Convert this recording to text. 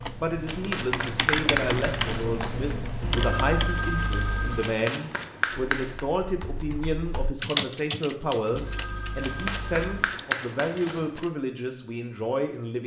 But it is needless to say that I left Goldsmith with a heightened interest in the man, with an exalted opinion of his conversational powers, and a deep sense of the valuable privileges we enjoy in living